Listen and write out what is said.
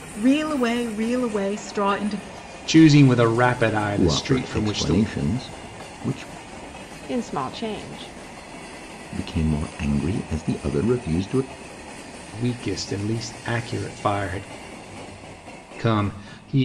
Reel away, straw into... Choosing with a rapid eye the street from which the... which... in small change. Became more angry as the other refused to... Weakest and least accurate fire had come.